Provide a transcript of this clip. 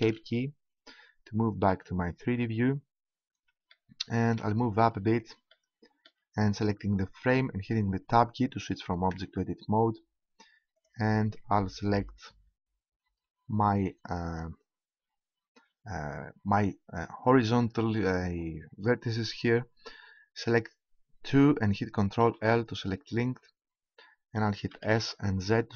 escape key to move back to my 3D view, and I'll move up a bit and selecting the frame and hitting the tab key to switch from object to edit mode, and I'll select my horizontal vertices here, select 2 and hit Ctrl L to select linked, and I'll hit S and Z to